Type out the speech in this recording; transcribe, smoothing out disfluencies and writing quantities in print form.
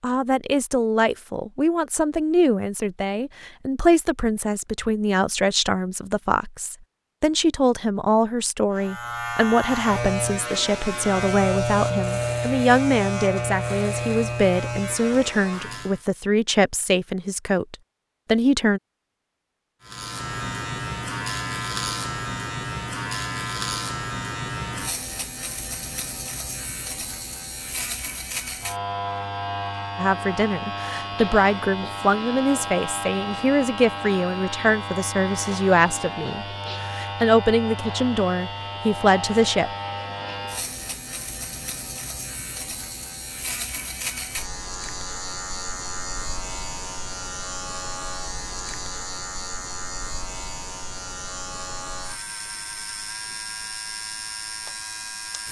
"Ah, that is delightful. We want something new," answered they, and placed the princess between the outstretched arms of the fox. Then she told him all her story, and what had happened since the ship had sailed away without him, and the young man did exactly as he was bid, and soon returned with the 3 chips safe in his coat. Then he turned have for dinner. The bridegroom flung them in his face, saying, "Here is a gift for you in return for the services you asked of me." And opening the kitchen door, he fled to the ship.